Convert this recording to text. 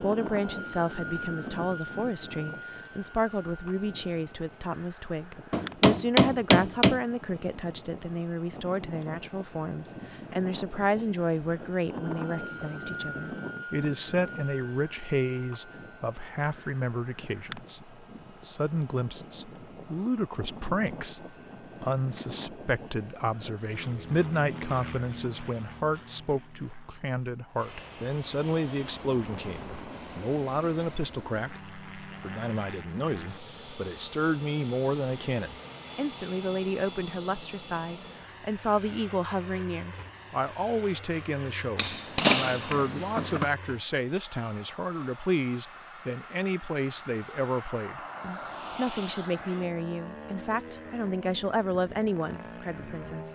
Boulder Branch itself had become as tall as a forest tree, and sparkled with ruby cherries to its topmost twig. No sooner had the grasshopper and the cricket touched it than they were restored to their natural forms, and their surprise and joy were great when they recognized each other. It is set in a rich haze of half-remembered occasions, sudden glimpses, ludicrous pranks, unsuspected observations, midnight confidences when heart spoke to candid heart. Then suddenly the explosion came, no louder than a pistol crack, for dynamite isn't noisy, but it stirred me more than a cannon. Instantly the lady opened her lustrous eyes and saw the eagle hovering near. I always take in the shows, and I've heard lots of actors say this town is harder to please than any place they've ever played. Nothing should make me marry you. In fact, I don't think I shall ever love anyone, cried the princess.